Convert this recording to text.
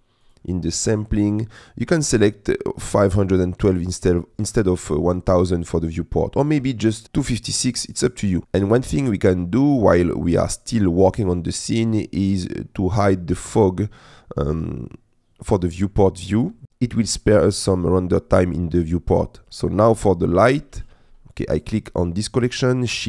In the sampling, you can select 512 instead of 1000 for the viewport, or maybe just 256, it's up to you. And one thing we can do while we are still working on the scene is to hide the fog for the viewport view. It will spare us some render time in the viewport. So now for the light, okay, I click on this collection,